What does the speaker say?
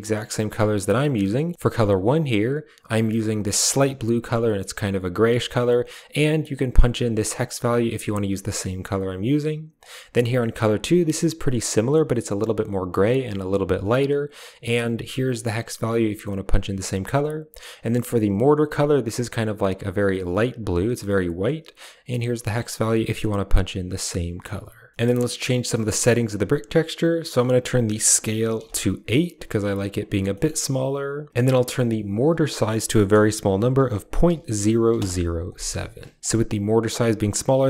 exact same colors that I'm using. For color 1 here, I'm using this slight blue color and it's kind of a grayish color, and you can punch in this hex value if you want to use the same color I'm using. Then here on color 2, this is pretty similar, but it's a little bit more gray and a little bit lighter, and here's the hex value if you want to punch in the same color. And then for the mortar color, this is kind of like a very light blue, it's very white, and here's the hex value if you want to punch in the same color. And then let's change some of the settings of the brick texture. So I'm going to turn the scale to 8 because I like it being a bit smaller. And then I'll turn the mortar size to a very small number of 0.007. So with the mortar size being smaller,